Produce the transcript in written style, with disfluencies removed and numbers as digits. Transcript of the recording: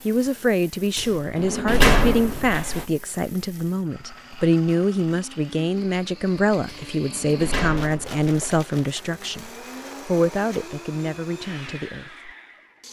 He was afraid, to be sure, and his heart was beating fast with the excitement of the moment. But he knew he must regain the magic umbrella if he would save his comrades and himself from destruction, for without it they could never return to the earth.